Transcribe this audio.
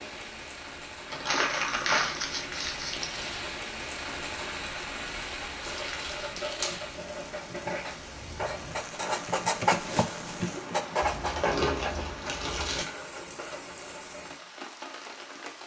(no speech)